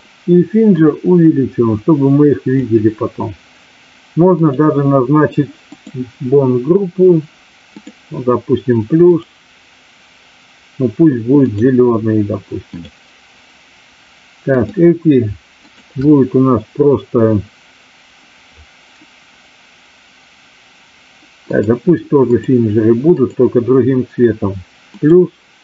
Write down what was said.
И Finger увеличил, чтобы мы их видели потом. Можно даже назначить бонд-группу, допустим, плюс. Ну пусть будет зеленый, допустим. Так, эти будет у нас просто... Так, да пусть тоже финджеры будут, только другим цветом. Плюс.